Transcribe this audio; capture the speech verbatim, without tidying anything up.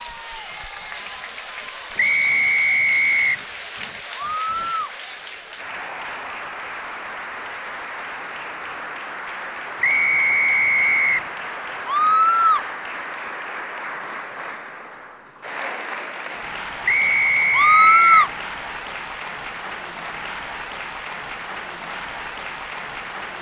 (no speech)